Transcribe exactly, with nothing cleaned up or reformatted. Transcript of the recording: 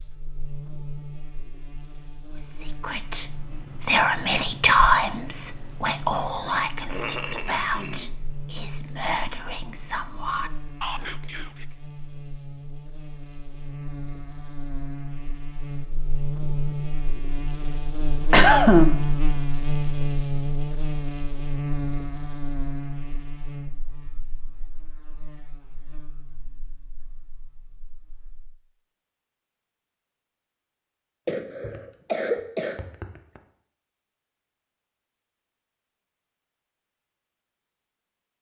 A secret. There are many times where all I can think about is murdering someone.